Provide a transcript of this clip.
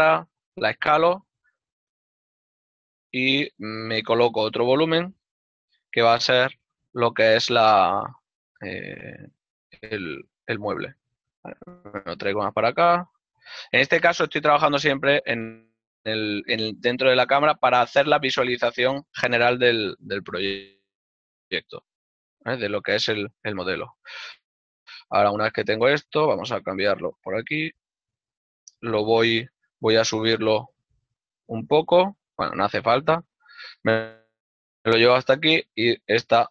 la escalo y me coloco otro volumen que va a ser lo que es el mueble. Lo traigo más para acá. En este caso estoy trabajando siempre dentro de la cámara para hacer la visualización general del proyecto, de lo que es el modelo. Ahora, una vez que tengo esto, vamos a cambiarlo por aquí. Voy a subirlo un poco. Bueno, no hace falta. Me lo llevo hasta aquí y esta